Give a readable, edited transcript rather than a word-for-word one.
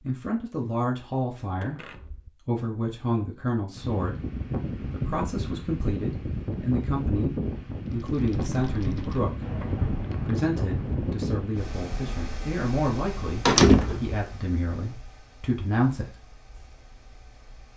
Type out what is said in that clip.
In front of the large hall fire, over which hung the colonel's sword, the process was completed, and the company, including the saturnine Crook, presented to Sir Leopold Fisher. "They are more likely," he added demurely, "to denounce it."